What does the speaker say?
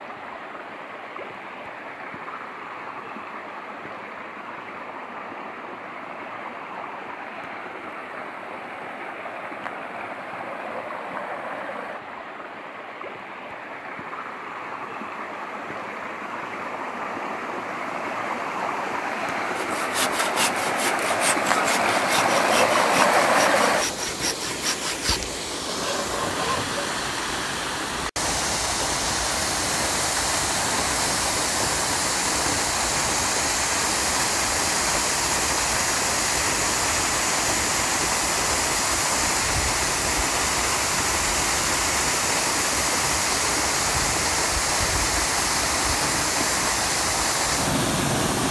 (no speech)